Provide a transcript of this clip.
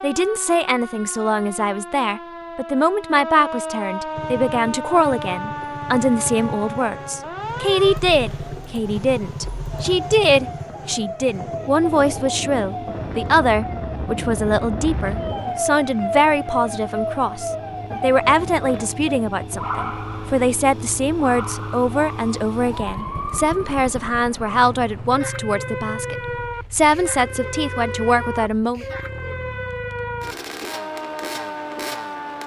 They didn't say anything so long as I was there, but the moment my back was turned, they began to quarrel again, and in the same old words. Katie did. Katie didn't. She did. She didn't. One voice was shrill. The other, which was a little deeper, sounded very positive and cross. They were evidently disputing about something, for they said the same words over and over again. 7 pairs of hands were held out at once towards the basket. 7 sets of teeth went to work without a moment.